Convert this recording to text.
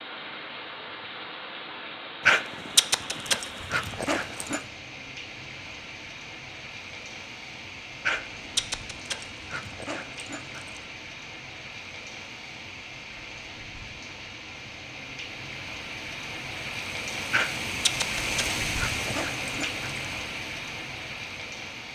(no speech)